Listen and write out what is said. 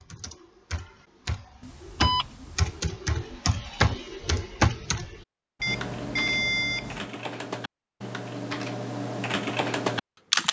(no speech)